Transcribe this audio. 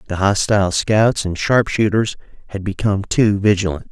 The hostile scouts and sharpshooters had become too vigilant.